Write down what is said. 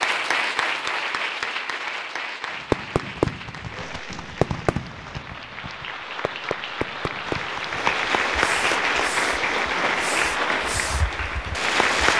(no speech)